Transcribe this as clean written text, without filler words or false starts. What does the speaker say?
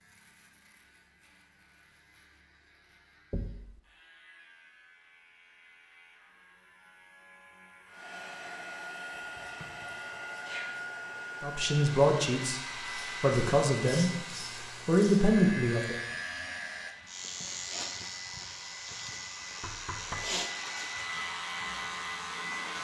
Options broadsheets, or because of them, or independently of them.